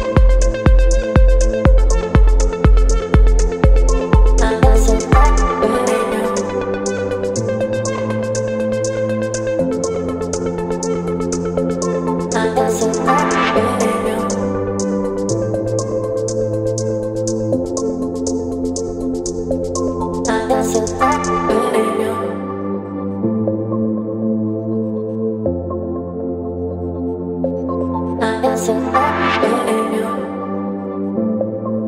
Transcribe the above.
(no speech)